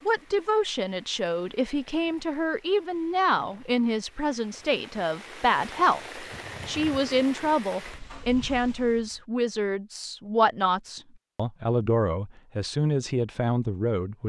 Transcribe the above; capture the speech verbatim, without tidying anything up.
what devotion it showed if he came to her even now in his present state of bad health. She was in trouble. Enchanters, wizards, whatnots. Alidoro, as soon as he had found the road,